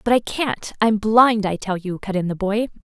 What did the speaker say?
But I can't. I'm blind, I tell you, cut in the boy.